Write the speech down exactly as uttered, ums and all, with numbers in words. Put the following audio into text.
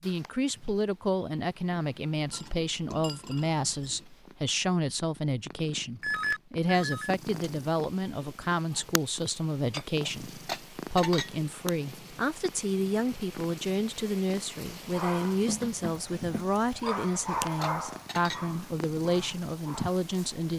The increased political and economic emancipation of the masses has shown itself in education. It has affected the development of a common school system of education, public and free. After tea, the young people adjourned to the nursery, where they amused themselves with a variety of innocent games. Doctrine of the relation of intelligence and